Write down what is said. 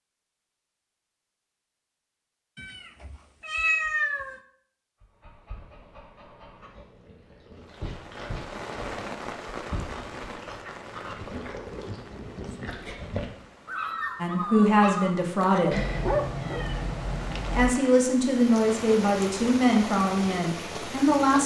And who has been defrauded. As he listened to the noise made by the two men crawling in, and the last